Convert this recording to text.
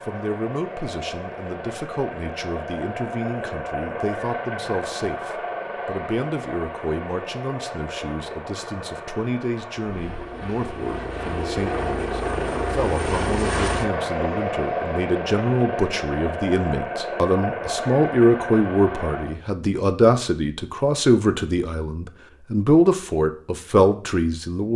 From their remote position and the difficult nature of the intervening country, they thought themselves safe. But a band of Iroquois marching on snowshoes a distance of 20 days' journey northward from the St. Lawrence fell upon one of their camps in the winter and made a general butchery of the inmates. A small Iroquois war party had the audacity to cross over to the island and build a fort of felled trees in the woods.